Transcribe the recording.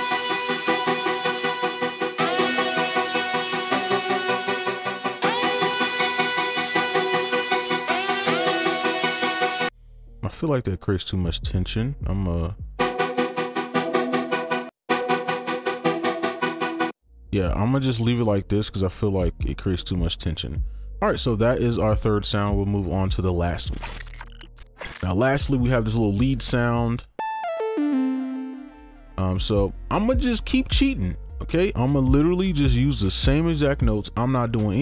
I feel like that creates too much tension. Yeah, I'm gonna just leave it like this because I feel like it creates too much tension. All right, so that is our third sound. We'll move on to the last one. Now, lastly, we have this little lead sound. So I'm gonna just keep cheating, okay? I'm gonna literally just use the same exact notes. I'm not doing